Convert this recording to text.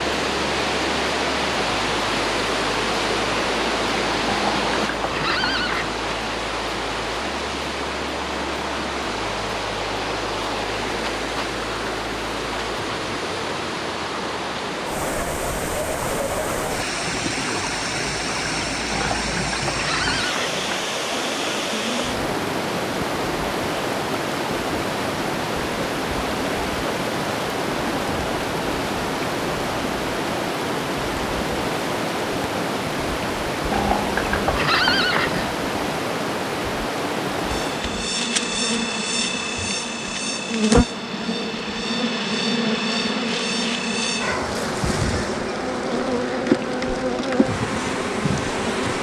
(no speech)